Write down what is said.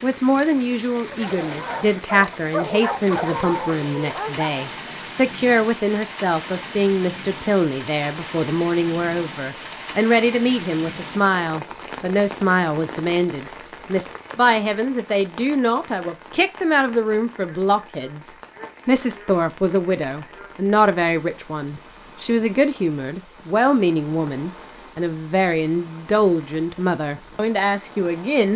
With more than usual eagerness did Catherine hasten to the pump room the next day, secure within herself of seeing Mr. Tilney there before the morning were over, and ready to meet him with a smile. But no smile was demanded. By heavens, if they do not, I will kick them out of the room for blockheads. Mrs. Thorpe was a widow, and not a very rich one. She was a good-humoured, well-meaning woman, and a very indulgent mother. I'm going to ask you again